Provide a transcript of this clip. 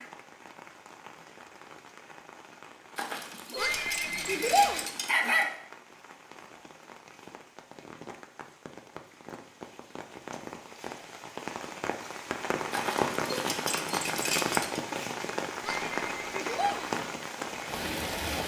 (no speech)